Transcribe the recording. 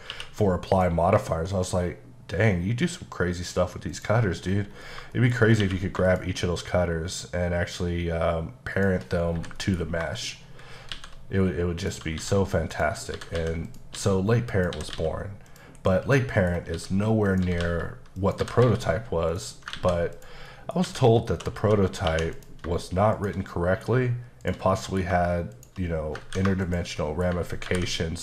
for apply modifiers. I was like, dang, you do some crazy stuff with these cutters, dude. It'd be crazy if you could grab each of those cutters and actually parent them to the mesh. It would just be so fantastic. And so Late Parent was born, but Late Parent is nowhere near what the prototype was. But I was told that the prototype was not written correctly and possibly had, you know, interdimensional ramifications